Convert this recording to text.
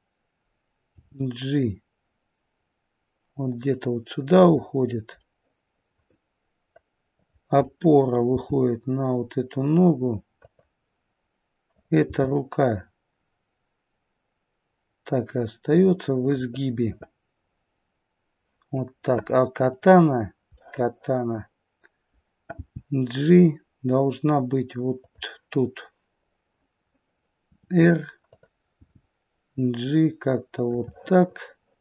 G. Он где-то вот сюда уходит. Опора выходит на вот эту ногу. Эта рука так и остается в изгибе. Вот так. А катана G должна быть вот тут. R, G как-то вот так.